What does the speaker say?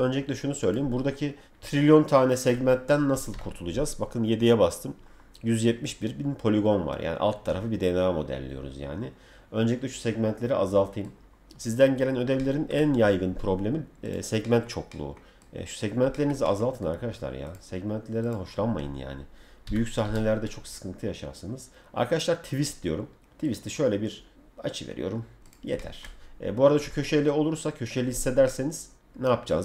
Öncelikle şunu söyleyeyim. Buradaki trilyon tane segmentten nasıl kurtulacağız? Bakın 7'ye bastım. 171.000 poligon var. Yani alt tarafı bir DNA modelliyoruz yani. Öncelikle şu segmentleri azaltayım. Sizden gelen ödevlerin en yaygın problemi segment çokluğu. Şu segmentlerinizi azaltın arkadaşlar ya. Segmentlerden hoşlanmayın yani. Büyük sahnelerde çok sıkıntı yaşarsınız. Arkadaşlar twist diyorum. Twist'i şöyle bir açı veriyorum. Yeter. Bu arada şu köşeli olursa, köşeli hissederseniz ne yapacağız?